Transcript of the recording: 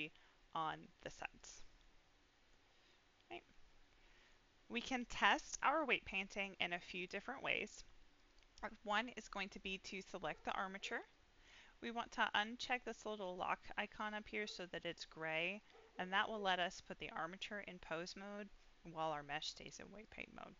on the sides. Right. We can test our weight painting in a few different ways. One is going to be to select the armature. We want to uncheck this little lock icon up here so that it's gray, and that will let us put the armature in pose mode while our mesh stays in weight paint mode.